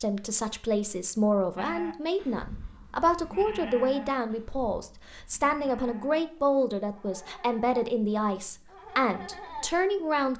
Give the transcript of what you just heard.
to such places, moreover, and made none. About a quarter of the way down we paused, standing upon a great boulder that was embedded in the ice, and, turning round